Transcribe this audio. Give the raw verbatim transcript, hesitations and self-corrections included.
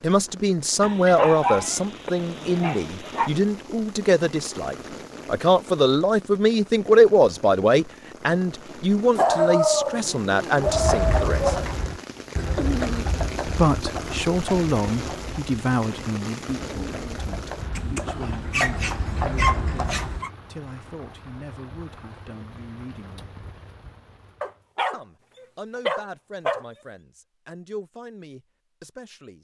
There must have been somewhere or other something in me you didn't altogether dislike. I can't for the life of me think what it was, by the way, and you want to lay stress on that and to sink the rest. But, short or long, you devoured me with equal appetite, each one over and over again, till I thought you never would have done rereading them. Come, I'm no bad friend to my friends, and you'll find me especially